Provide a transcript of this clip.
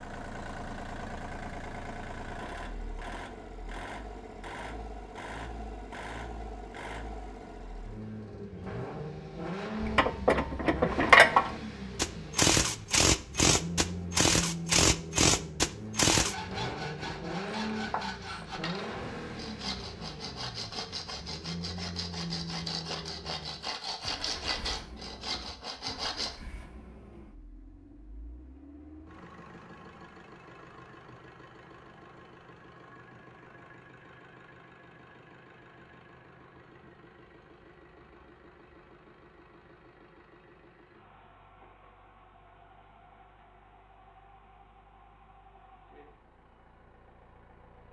(no speech)